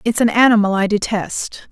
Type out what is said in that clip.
It's an animal I detest.